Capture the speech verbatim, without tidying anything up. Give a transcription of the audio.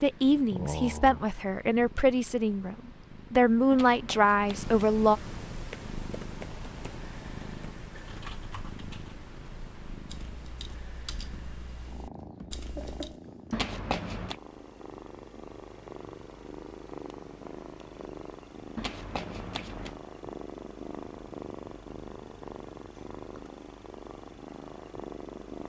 The evenings he spent with her in her pretty sitting room, their moonlight drives over long